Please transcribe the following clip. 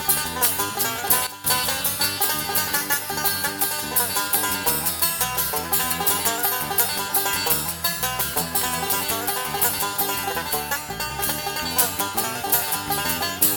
(no speech)